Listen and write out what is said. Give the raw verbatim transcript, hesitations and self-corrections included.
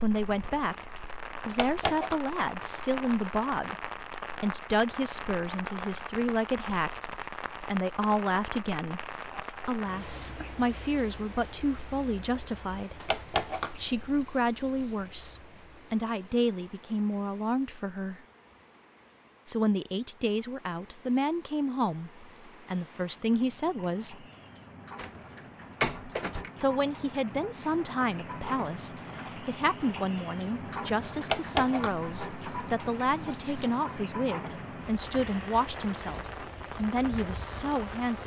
When they went back, there sat the lad still in the bog, and dug his spurs into his three-legged hack, and they all laughed again. Alas, my fears were but too fully justified. She grew gradually worse, and I daily became more alarmed for her. So when the eight days were out, the man came home, and the first thing he said was, though when he had been some time at the palace, it happened one morning, just as the sun rose, that the lad had taken off his wig, and stood and washed himself, and then he was so handsome